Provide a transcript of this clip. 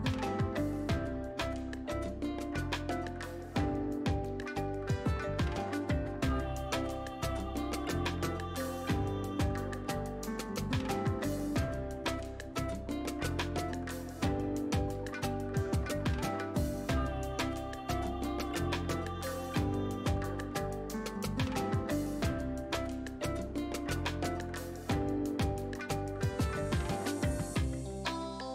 (no speech)